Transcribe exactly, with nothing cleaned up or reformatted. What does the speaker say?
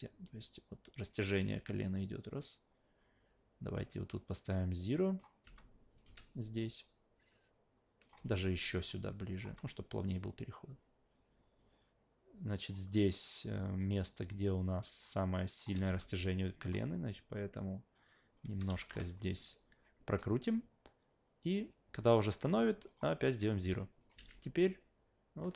То есть вот растяжение колена идет. Раз. Давайте вот тут поставим zero. Здесь. Даже еще сюда ближе. Ну, чтобы плавнее был переход. Значит, здесь место, где у нас самое сильное растяжение колена. Значит, поэтому немножко здесь прокрутим. И когда уже становит, опять сделаем zero. Теперь вот